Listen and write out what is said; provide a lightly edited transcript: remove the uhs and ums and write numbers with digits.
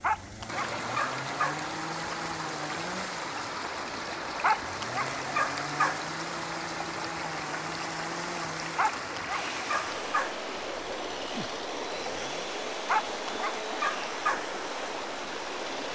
(no speech)